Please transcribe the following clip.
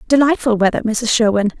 Delightful weather, Mrs. Sherwin.